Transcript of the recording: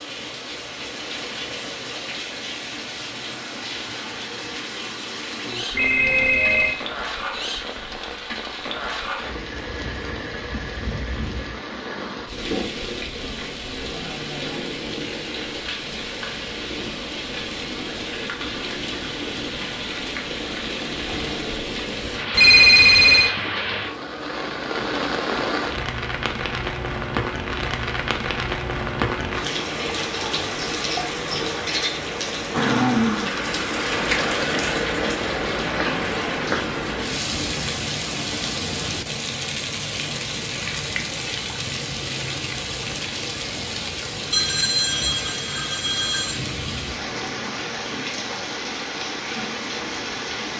(no speech)